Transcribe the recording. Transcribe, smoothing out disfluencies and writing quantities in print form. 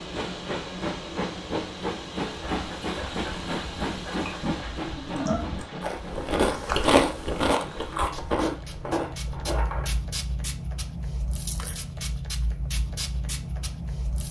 (no speech)